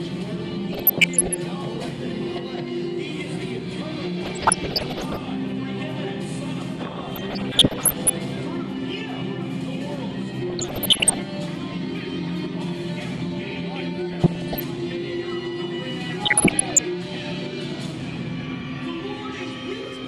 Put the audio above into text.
(no speech)